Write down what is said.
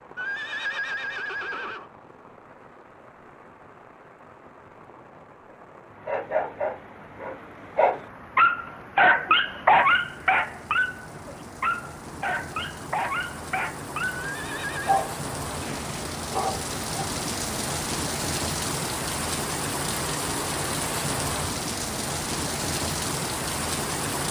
(no speech)